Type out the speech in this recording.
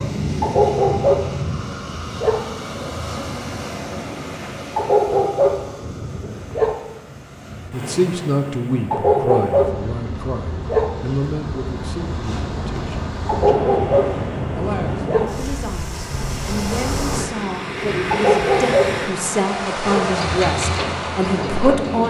It seeks not to weep or cry for my pride, and lament with exceeding lamentation. Alas! Opened his eyes, and when he saw that it was Death who sat upon his breast, and had put on